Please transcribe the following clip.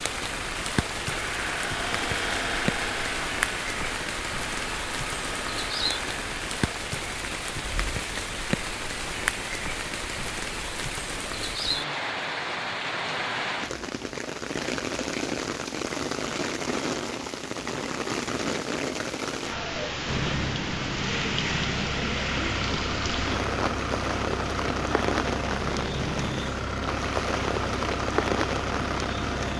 (no speech)